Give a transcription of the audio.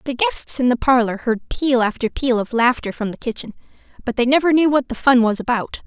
The guests in the parlor heard peal after peal of laughter from the kitchen, but they never knew what the fun was about.